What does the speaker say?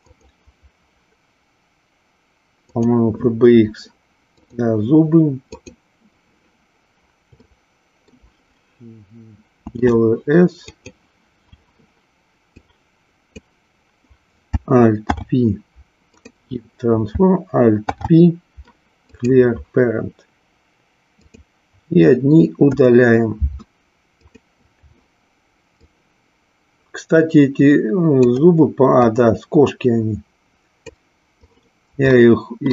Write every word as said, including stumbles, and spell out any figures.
По-моему, эф бэ икс. Да, зубы. Делаю S. Alt-P. Git transform. Alt-P. Clear parent. И одни удаляем. Кстати, эти ну, зубы, а да, с кошки они. Я их